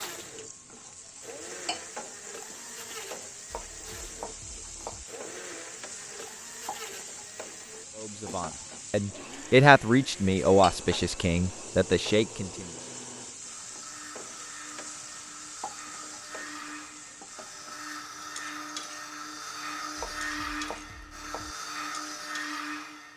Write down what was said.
It hath reached me, O auspicious king, that the Sheikh continues.